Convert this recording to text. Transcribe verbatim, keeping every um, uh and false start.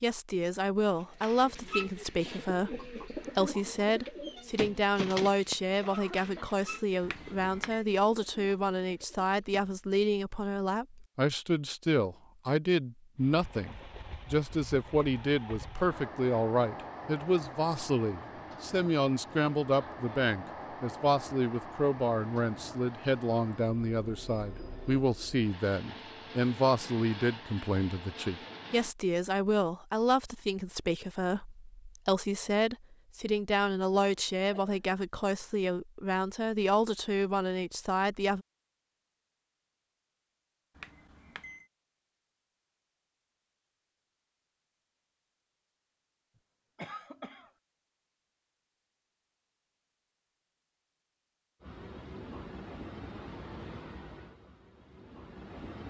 "Yes, dears, I will. I love to think and speak of her," Elsie said, sitting down in a low chair, while they gathered closely round her, the older two one on each side, the others leaning upon her lap. "I stood still. I did nothing, just as if what he did was perfectly all right. It was Vasily." Semyon scrambled up the bank as Vasily with crowbar and wrench slid headlong down the other side. "We will see, then." And Vasily did complain to the chief. "Yes, dears, I will. I love to think and speak of her," Elsie said, sitting down in a low chair, while they gathered closely round her, the older two one on each side, the other